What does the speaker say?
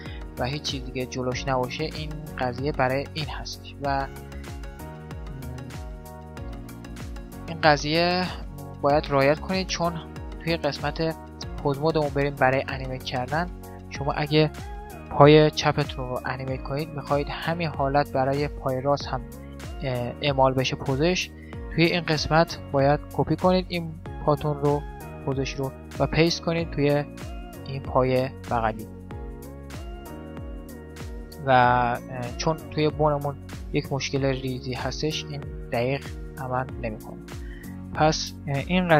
و هیچ چیز دیگه جلوش نباشه، این قضیه برای این هستش. و این قضیه باید رعایت کنید، چون توی قسمت پوز مودمون بریم برای انیمیت کردن. شما اگه پای چپتون رو انیمیت کنید، میخواید همین حالت برای پای راست هم اعمال بشه پوزش، توی این قسمت باید کپی کنید این پاتون رو، پوزش رو، و پیست کنید توی این پای بغلی. و چون توی بونمون یک مشکل ریزی هستش، این دقیق عمل نمیکنه. پس این